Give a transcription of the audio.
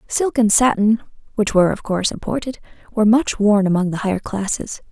Silk and satin, which were of course imported, were much worn among the higher classes.